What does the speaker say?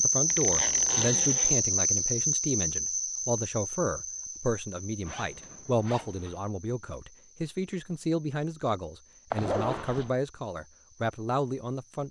the front door and then stood panting like an impatient steam engine, while the chauffeur, a person of medium height, well muffled in his automobile coat, his features concealed behind his goggles, and his mouth covered by his collar, rapped loudly on the front